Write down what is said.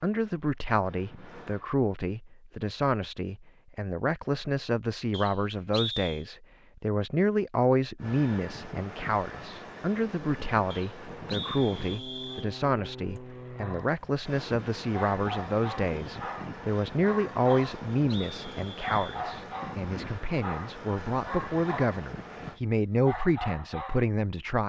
Under the brutality, the cruelty, the dishonesty, and the recklessness of the sea robbers of those days, there was nearly always meanness and cowardice. Under the brutality, the cruelty, the dishonesty, and the recklessness of the sea robbers of those days, there was nearly always meanness and cowardice, and his companions were brought before the governor. He made no pretense of putting them to trial.